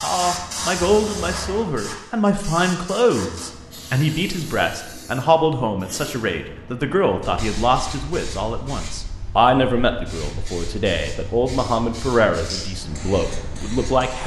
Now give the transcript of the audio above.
Ah, my gold and my silver, and my fine clothes! And he beat his breast, and hobbled home at such a rate that the girl thought he had lost his wits all at once. I never met the girl before today, but old Muhammad Pereira's a decent bloke. Would look like